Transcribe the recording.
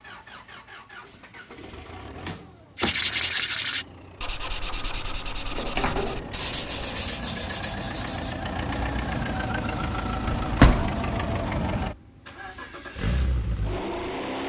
(no speech)